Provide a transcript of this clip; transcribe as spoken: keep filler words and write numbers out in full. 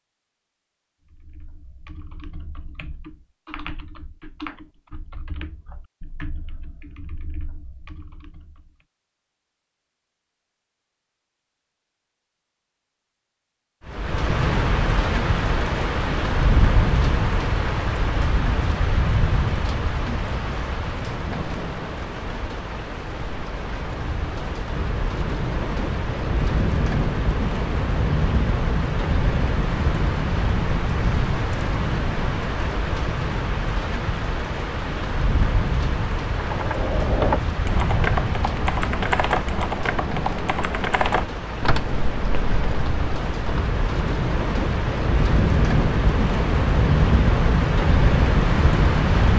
(no speech)